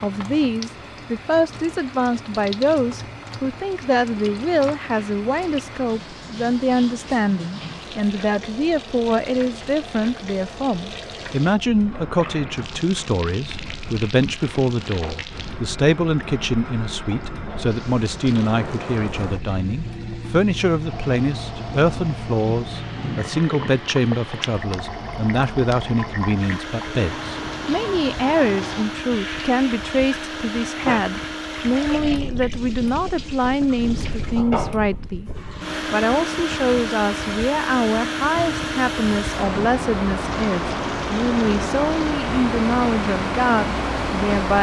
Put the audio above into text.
Of these, the first is advanced by those who think that the will has a wider scope than the understanding, and that therefore it is different therefrom. Imagine a cottage of 2 stories, with a bench before the door, the stable and kitchen in a suite, so that Modestine and I could hear each other dining, furniture of the plainest, earthen floors, a single bedchamber for travellers, and that without any convenience but beds. Many errors, in truth, can be traced to this head, namely that we do not apply names to things rightly, but also shows us where our highest happiness or blessedness is, namely solely in the knowledge of God, thereby